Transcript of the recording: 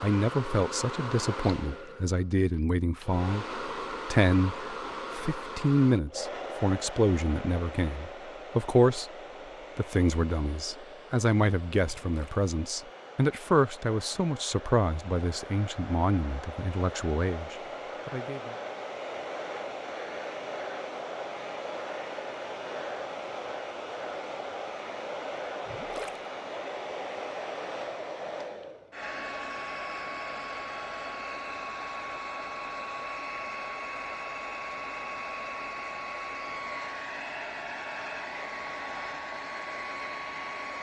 I never felt such a disappointment as I did in waiting 5, 10, 15 minutes for an explosion that never came. Of course, the things were dummies, as I might have guessed from their presence, and at first I was so much surprised by this ancient monument of intellectual age that I gave it.